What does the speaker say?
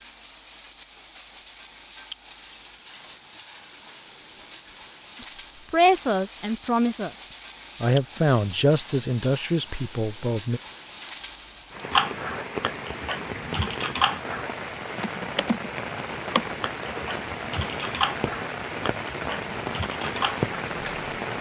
Pressures and promises. I have found just as industrious people both